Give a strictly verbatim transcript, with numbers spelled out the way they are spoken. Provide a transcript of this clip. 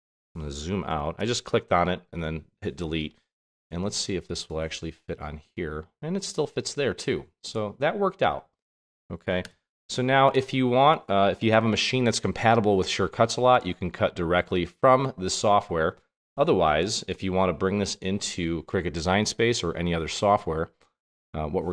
I'm going to zoom out. I just clicked on it and then hit delete. And let's see if this will actually fit on here. And it still fits there too. So that worked out. Okay. So now if you want, uh, if you have a machine that's compatible with Sure Cuts a Lot, you can cut directly from the software. Otherwise, if you want to bring this into Cricut Design Space or any other software, uh, what we're